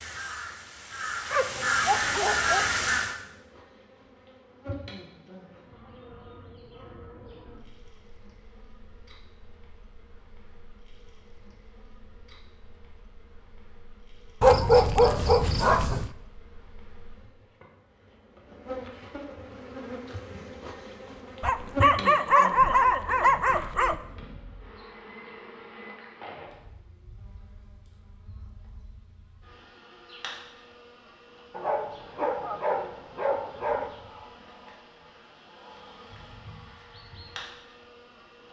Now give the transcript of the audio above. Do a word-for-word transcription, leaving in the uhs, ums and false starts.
(no speech)